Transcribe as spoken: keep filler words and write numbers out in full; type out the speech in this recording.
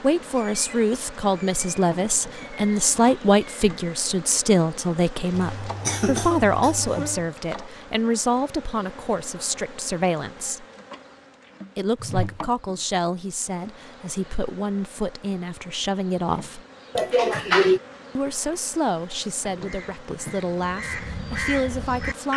Wake Forest Ruth called Missus Levis, and the slight white figure stood still till they came up. Her father also observed it, and resolved upon a course of strict surveillance. "It looks like a cockle shell," he said, as he put one foot in after shoving it off. "You are so slow," she said with a reckless little laugh. "I feel as if I could fly."